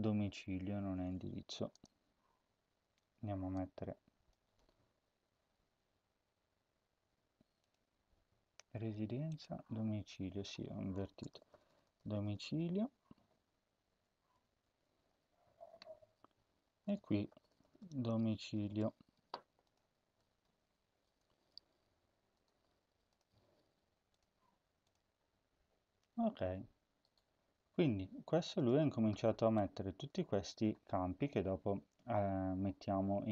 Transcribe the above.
domicilio non è indirizzo. Andiamo a mettere residenza, domicilio, sì, ho invertito, domicilio, e qui domicilio. Ok, quindi questo lui ha incominciato a mettere tutti questi campi che dopo mettiamo